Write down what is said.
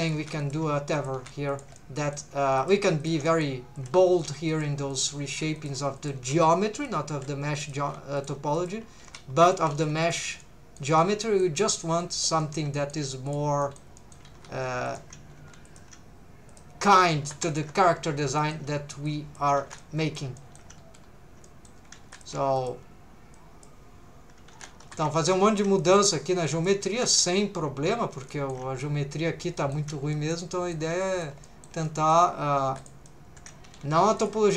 we can do whatever here, that we can be very bold here in those reshapings of the geometry, not of the mesh topology, but of the mesh geometry. We just want something that is more kind to the character design that we are making. So, então, fazer um monte de mudança aqui na geometria sem problema, porque a geometria aqui está muito ruim mesmo, então a ideia é tentar não a topologia